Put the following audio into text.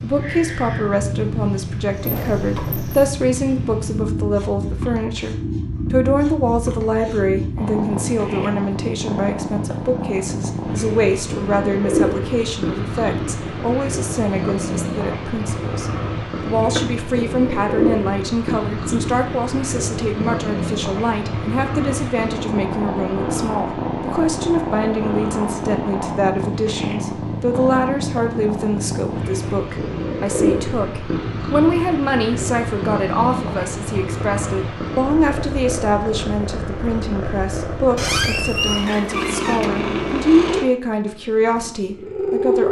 The bookcase proper rested upon this projecting cupboard, thus raising the books above the level of the furniture. To adorn the walls of a library and then conceal the ornamentation by expensive bookcases is a waste, or rather a misapplication of effects, always a sin against aesthetic principles. The walls should be free from pattern and light and color, since dark walls necessitate much artificial light and have the disadvantage of making a room look small. The question of binding leads incidentally to that of editions, though the latter is hardly within the scope of this book. I say took. When we had money, Cypher got it off of us, as he expressed it. Long after the establishment of the printing press, books, except in the hands of the scholar, continued to be a kind of curiosity, like other